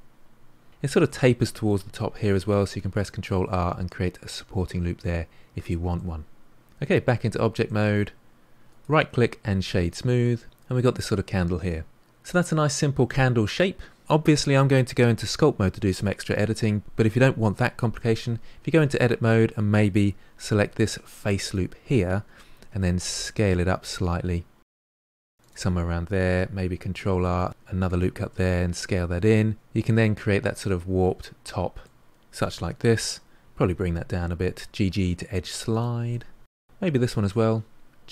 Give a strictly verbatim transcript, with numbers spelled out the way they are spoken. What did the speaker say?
It sort of tapers towards the top here as well, so you can press Control R and create a supporting loop there if you want one. Okay, back into object mode, right click and shade smooth, and we've got this sort of candle here. So that's a nice simple candle shape. Obviously I'm going to go into sculpt mode to do some extra editing, but if you don't want that complication, if you go into edit mode and maybe select this face loop here, and then scale it up slightly, somewhere around there, maybe Control R, another loop cut there and scale that in. You can then create that sort of warped top, such like this. Probably bring that down a bit, G G to edge slide. Maybe this one as well,